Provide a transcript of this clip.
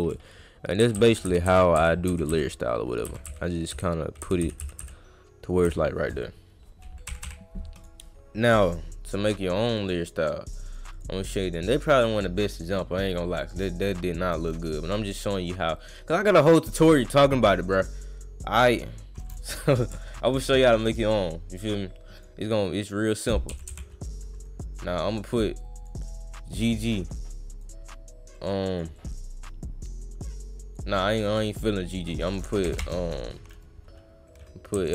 it. And that's basically how I do the lyric style or whatever. I just kind of put it to where it's like right there. Now, to make your own lyric style, I'm gonna show you them. They probably one of the best examples. I ain't gonna lie, that did not look good. But I'm just showing you how. Cause I got a whole tutorial talking about it, bro. I will show you how to make your own. You feel me? It's real simple. Now I'm gonna put GG. Nah, I ain't feeling GG. I'm gonna put